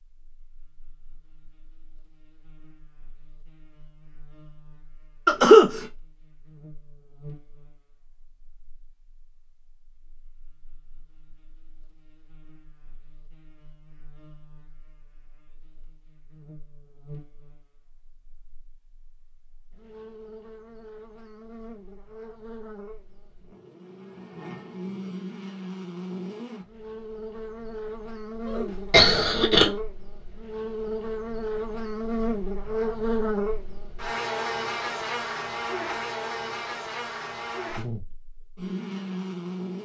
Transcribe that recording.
(no speech)